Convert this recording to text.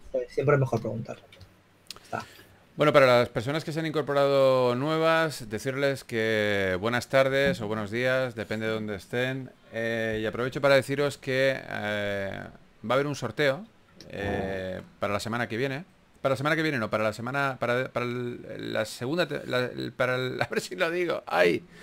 siempre es mejor preguntar. Está. Bueno, para las personas que se han incorporado nuevas, decirles que buenas tardes o buenos días, depende de dónde estén. Y aprovecho para deciros que va a haber un sorteo para la semana que viene. Para la semana que viene, no, para la semana, para la segunda, a ver si lo digo, ¡ay!